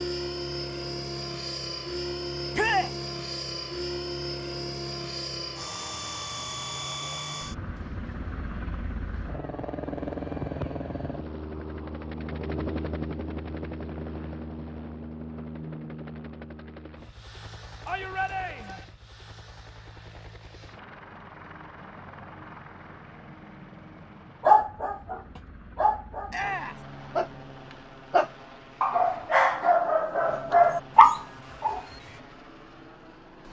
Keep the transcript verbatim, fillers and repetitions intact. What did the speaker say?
Are you ready?